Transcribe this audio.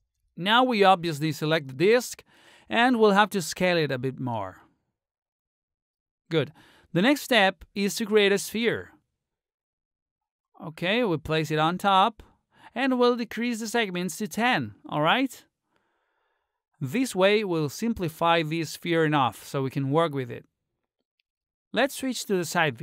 Now we obviously select the disk, and we'll have to scale it a bit more. Good. The next step is to create a sphere. Okay, we'll place it on top, and we'll decrease the segments to 10, all right? This way, we'll simplify this sphere enough so we can work with it. Let's switch to the side view.